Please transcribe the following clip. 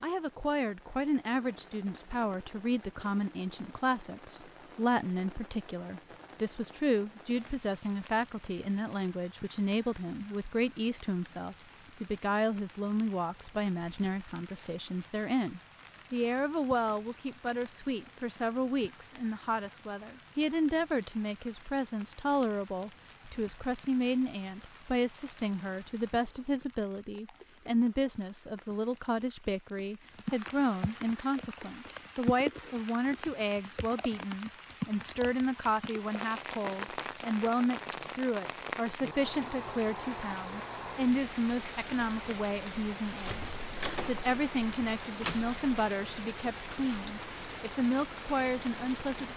I have acquired quite an average student's power to read the common ancient classics, Latin in particular. This was true, Jude possessing a faculty in that language which enabled him, with great ease to himself, to beguile his lonely walks by imaginary conversations therein. The air of a well will keep butter sweet for several weeks in the hottest weather. He had endeavored to make his presence tolerable to his crusty maiden aunt by assisting her to the best of his ability, and the business of the little cottage bakery had grown in consequence. The whites of 1 or 2 eggs well beaten and stirred in the coffee when half cold, and well mixed through it, are sufficient to clear 2 pounds, and is the most economical way of using eggs. That everything connected with milk and butter should be kept clean. If the milk acquires an unpleasant